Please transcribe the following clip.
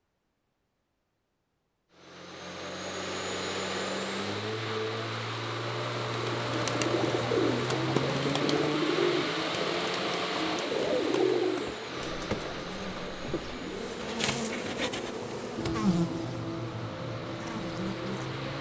(no speech)